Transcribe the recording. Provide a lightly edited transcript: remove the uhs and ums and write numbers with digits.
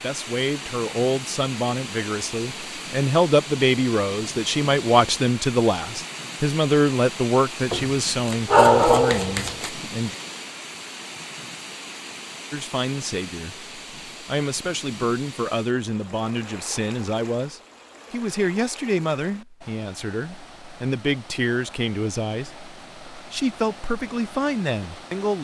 Bess waved her old sunbonnet vigorously and held up the baby rose that she might watch them to the last. His mother let the work that she was sewing fall upon her knees and find the Savior. I am especially burdened for others in the bondage of sin as I was. He was here yesterday, Mother, he answered her, and the big tears came to his eyes. She felt perfectly fine then.